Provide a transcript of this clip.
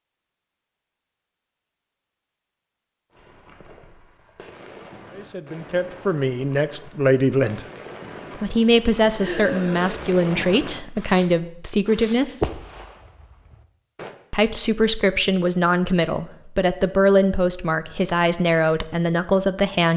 The place had been kept for me next Lady Vlint. But he may possess a certain masculine trait, a kind of secretiveness. Typed superscription was non-committal, but at the Berlin postmark his eyes narrowed and the knuckles of the hand